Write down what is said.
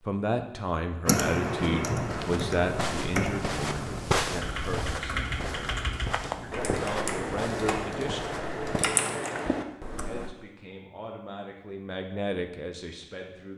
From that time, her attitude was that the injured woman had purpose. Technology rendered additional. Heads became automatically magnetic as they sped through